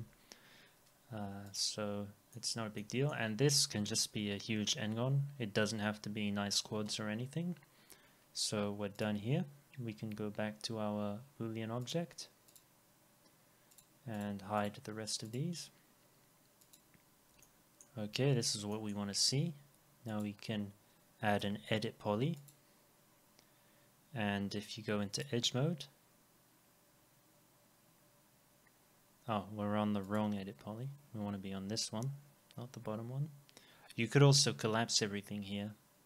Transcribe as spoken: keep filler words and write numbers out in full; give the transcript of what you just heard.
Uh, so it's not a big deal, and this can just be a huge n-gon. It doesn't have to be nice quads or anything. So we're done here. We can go back to our Boolean object and hide the rest of these. Okay, this is what we want to see. Now we can add an edit poly, and if you go into edge mode, oh, we're on the wrong edit poly. We want to be on this one, not the bottom one. You could also collapse everything here